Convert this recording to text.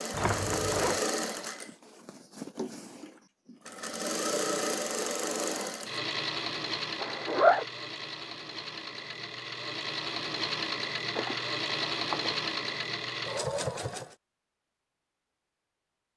(no speech)